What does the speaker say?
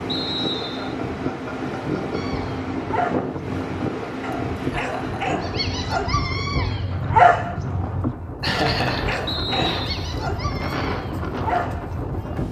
(no speech)